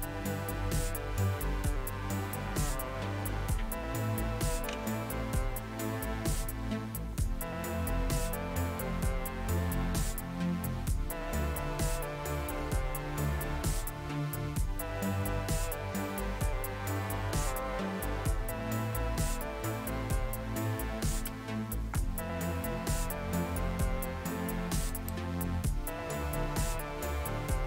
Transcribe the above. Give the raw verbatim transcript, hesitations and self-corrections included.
(no speech)